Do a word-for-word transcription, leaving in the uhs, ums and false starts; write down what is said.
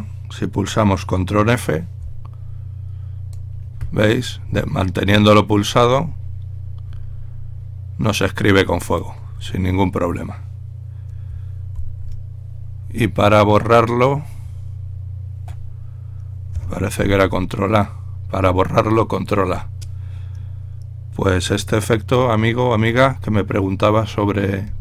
si pulsamos control F, veis, de, manteniéndolo pulsado, no se escribe con fuego, sin ningún problema. Y para borrarlo, parece que era control A, para borrarlo control A. Pues este efecto, amigo o amiga, que me preguntaba sobre